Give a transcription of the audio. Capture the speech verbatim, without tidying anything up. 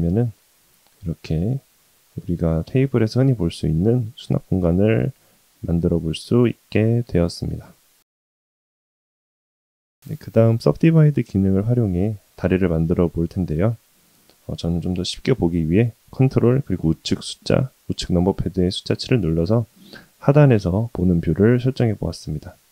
그러면은 이렇게 우리가 테이블에서 흔히 볼 수 있는 수납 공간을 만들어 볼 수 있게 되었습니다. 네, 그 다음 Subdivide 기능을 활용해 다리를 만들어 볼 텐데요. 어, 저는 좀 더 쉽게 보기 위해 컨트롤 그리고 우측 숫자, 우측 넘버패드의 숫자 칠을 눌러서 하단에서 보는 뷰를 설정해 보았습니다.